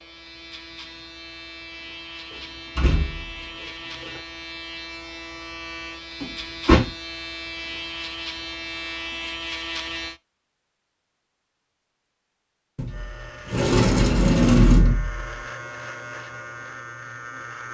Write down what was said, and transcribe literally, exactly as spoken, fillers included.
(no speech)